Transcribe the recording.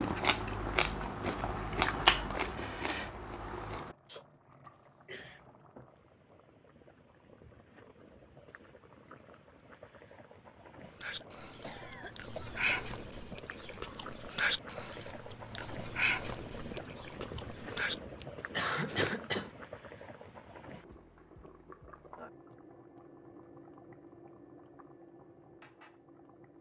(no speech)